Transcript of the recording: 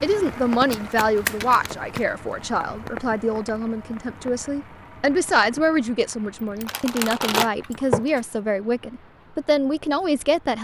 "It isn't the moneyed value of the watch I care for, child," replied the old gentleman contemptuously. "And besides, where would you get so much money?" "Can do nothing right, because we are so very wicked. But then we can always get that